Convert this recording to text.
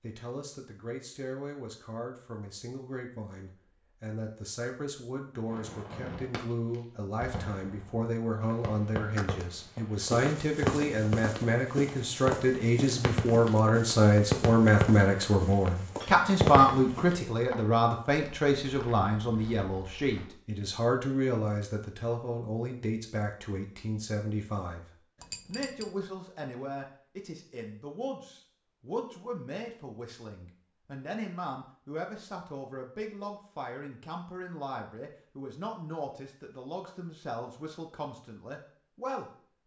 They tell us that the great stairway was carved from a single grapevine, and that the cypress wood doors were kept in glue a lifetime before they were hung on their hinges. It was scientifically and mathematically constructed ages before modern science or mathematics were born. Captain Spark looked critically at the rather faint traces of lines on the yellow sheet. It is hard to realize that the telephone only dates back to 1875. Nature whistles anywhere. It is in the woods. Woods were made for whistling, and any man who ever sat over a big log fire in camp or in library who has not noticed that the logs themselves whistle constantly, well,